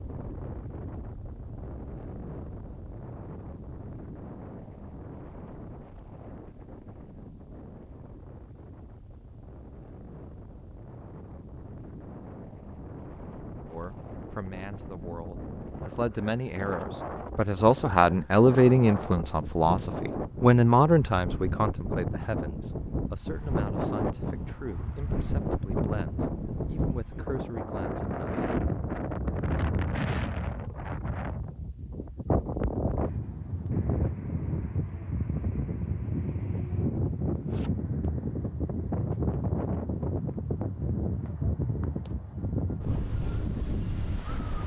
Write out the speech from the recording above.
Or from man to the world has led to many errors, but has also had an elevating influence on philosophy. When in modern times we contemplate the heavens, a certain amount of scientific truth imperceptibly blends, even with a cursory glance of an unseen.